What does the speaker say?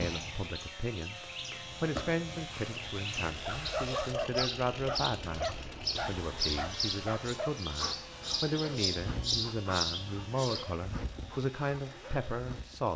scale of public opinion. When his friends and critics were in tantrums, he was considered rather a bad man. When they were pleased, he was rather a good man. When they were neither, he was a man whose moral colour was a kind of pepper salt.